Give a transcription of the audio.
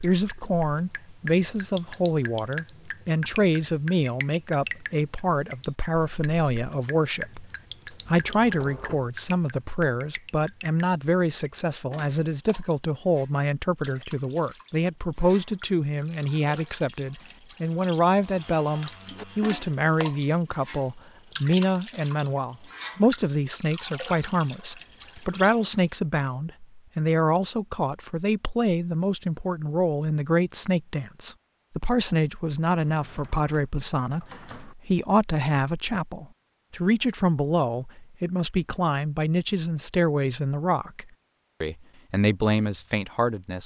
ears of corn, vases of holy water, and trays of meal make up a part of the paraphernalia of worship. I try to record some of the prayers, but am not very successful, as it is difficult to hold my interpreter to the work. They had proposed it to him, and he had accepted, and when arrived at Belem, he was to marry the young couple, Mina and Manuel. Most of these snakes are quite harmless, but rattlesnakes abound, and they are also caught, for they play the most important role in the great snake dance. The parsonage was not enough for Padre Passanha. He ought to have a chapel. To reach it from below, it must be climbed by niches and stairways in the rock. And they blame as faint-heartedness